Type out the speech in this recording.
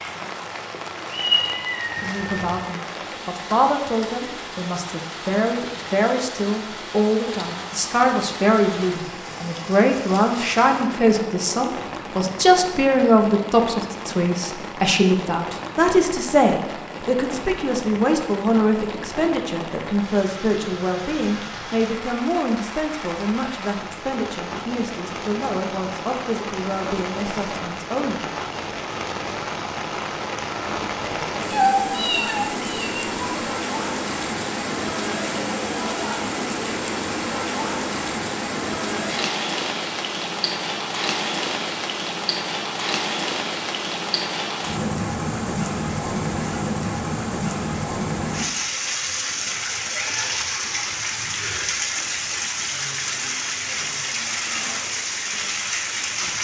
Think about me. But father told them they must sit very, very still all the time. The sky was very blue, and the great round shining face of the sun was just peering over the tops of the trees as she looked out. That is to say, the conspicuously wasteful honorific expenditure that confers spiritual well-being may become more indispensable than much of that expenditure which ministers to the lower wants of physical well-being or sustenance only.